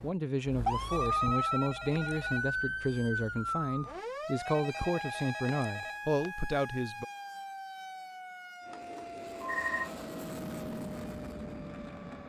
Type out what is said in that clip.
One division of La Force in which the most dangerous and desperate prisoners are confined is called the Court of St. Bernard. Hull put out his